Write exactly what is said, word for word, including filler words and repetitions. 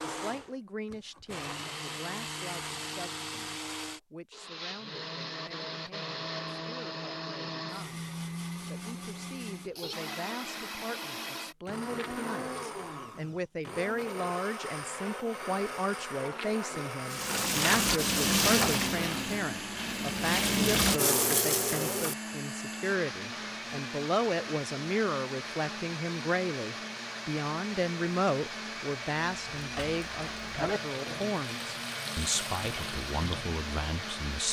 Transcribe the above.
The slightly greenish tinge of the glass-like substance which surrounded the but we perceived it was a vast apartment of splendid appearance, and with a very large and simple white archway facing him. The mattress was partly transparent, a fact he observed with a sense of insecurity, and below it was a mirror reflecting him grayly. Beyond and remote were vast and vague architectural forms. In spite of the wonderful advance in the